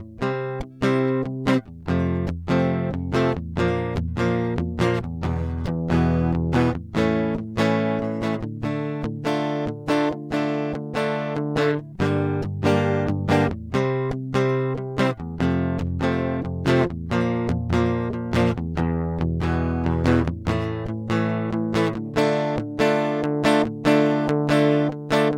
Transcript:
(no speech)